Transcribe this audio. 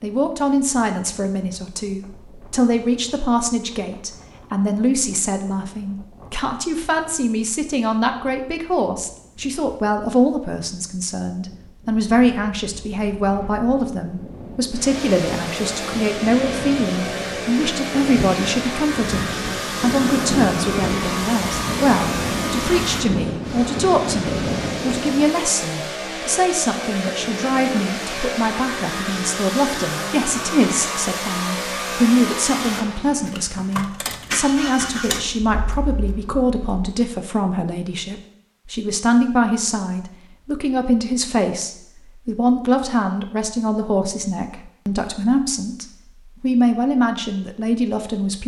They walked on in silence for a minute or two, till they reached the parsonage gate, and then Lucy said, laughing, "Can't you fancy me sitting on that great big horse?" She thought well of all the persons concerned, and was very anxious to behave well by all of them, was particularly anxious to create no ill feeling, and wished that everybody should be comforted, and on good terms with everybody else. Well, to preach to me, or to talk to me, or to give me a lesson, to say something that shall drive me to put my back up against Lord Lufton. Yes, it is, said Fanny, who knew that something unpleasant was coming, something as to which she might probably be called upon to differ from her ladyship. She was standing by his side, looking up into his face, with one gloved hand resting on the horse's neck. The conductor when absent, we may well imagine that Lady Lufton was